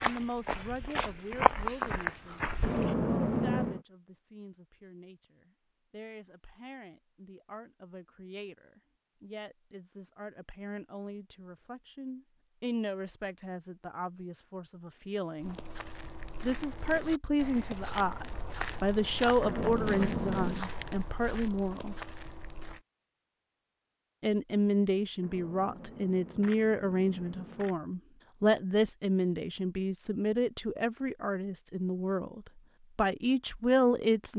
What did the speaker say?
in the most rugged of wildernesses, the most savage of the scenes of pure nature, there is apparent the art of a creator. Yet is this art apparent only to reflection? In no respect has it the obvious force of a feeling. This is partly pleasing to the eye, by the show of order and design, and partly moral. An emendation be wrought in its mere arrangement of form. Let this emendation be submitted to every artist in the world. By each will its